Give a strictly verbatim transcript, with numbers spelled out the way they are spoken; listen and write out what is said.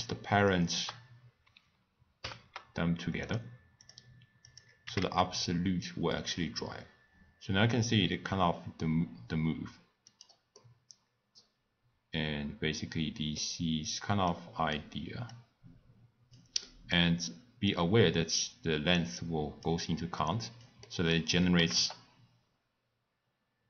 the parents them together. So the absolute will actually drive. So now I can see it kind of the, the move. And basically this is kind of idea. And be aware that the length will goes into count. So that it generates